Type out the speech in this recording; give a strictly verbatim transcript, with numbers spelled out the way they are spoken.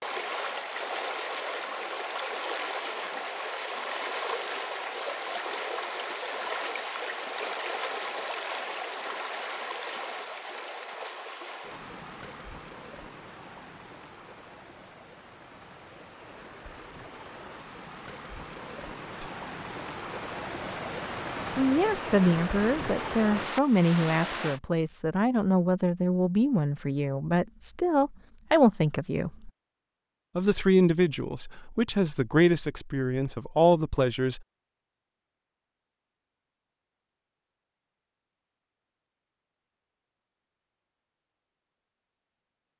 Yes, said the Emperor, but there are so many who ask for a place that I don't know whether there will be one for you, but still, I will think of you. Of the three individuals, which has the greatest experience of all the pleasures